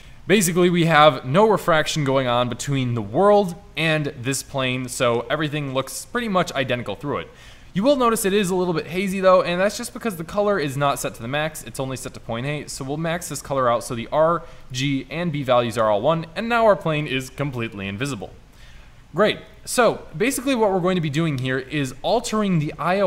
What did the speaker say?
Basically, we have no refraction going on between the world and this plane, so everything looks pretty much identical through it. You will notice it is a little bit hazy though, and that's just because the color is not set to the max, it's only set to 0.8, so we'll max this color out so the R, G, and B values are all 1, and now our plane is completely invisible. Great, so basically what we're going to be doing here is altering the IO